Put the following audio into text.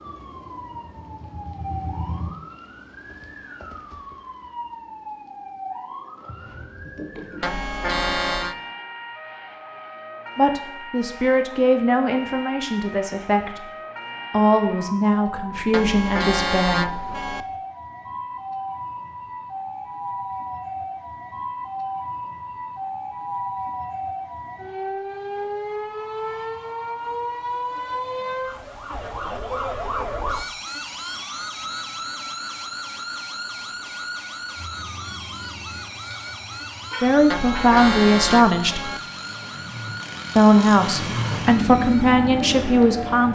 But the spirit gave no information to this effect. All was now confusion and despair. Very profoundly astonished, own house, and for companionship he was constantly